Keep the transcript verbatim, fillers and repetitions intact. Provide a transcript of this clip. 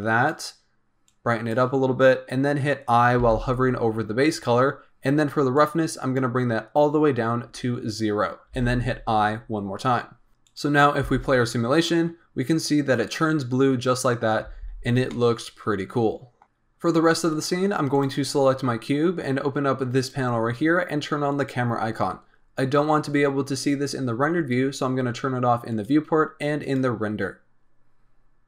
that, brighten it up a little bit, and then hit I while hovering over the base color. And then for the roughness, I'm going to bring that all the way down to zero, and then hit I one more time. So now if we play our simulation, we can see that it turns blue just like that, and it looks pretty cool. For the rest of the scene, I'm going to select my cube and open up this panel right here and turn on the camera icon. I don't want to be able to see this in the rendered view, so I'm going to turn it off in the viewport and in the render.